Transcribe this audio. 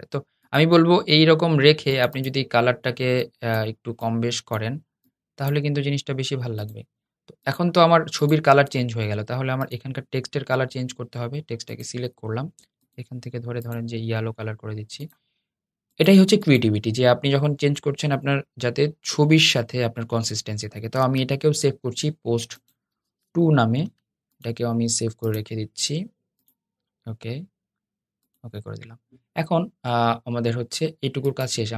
তো আমি বলবো এইরকম রেখে আপনি যদি কালারটাকে একটু কম বেশ করেন, তাহলে কিন্তু জিনিসটা বেশি ভাল লাগবে। তো এখন তো আমার ছবির কালার চেঞ্জ হয়ে গেল। তাহলে আমার এখানকার টেক্সটের কালার চেঞ্জ করতে হবে। টেক্সটটাকে সিলেক্ট করলাম। এখান থেকে ধরেন যে ইয়েলো কালার করে দিচ্ছি। এটাই হচ্ছে ক্রিয়েটিভিটি, যে আপনি যখন চেঞ্জ করছেন আপনার যাতে ছবির সাথে আপনার কনসিস্টেন্সি থাকে। তো আমি এটাকেও সেভ করছি পোস্ট 2 নামে। এটাকেও আমি সেভ করে রেখে দিচ্ছি। ওকে করে দিলাম। এখন আমাদের হচ্ছে এইটুকুর কাজ শেষ।